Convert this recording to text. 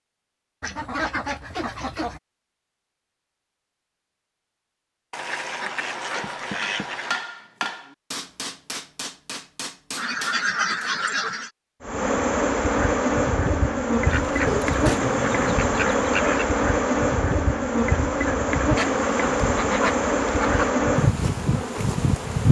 (no speech)